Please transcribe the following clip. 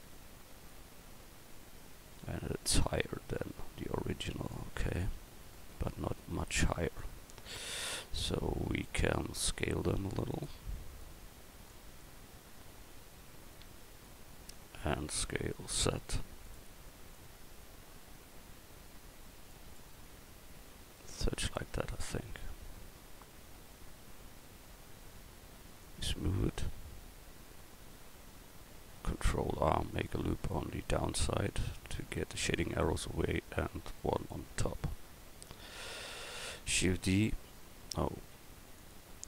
And it's higher than the original, okay, but not much higher. So we can scale them a little. And scale set. Such like that, I think. Smooth it. Control R, make a loop on the downside to get the shading arrows away, and one on top. Shift D. Oh,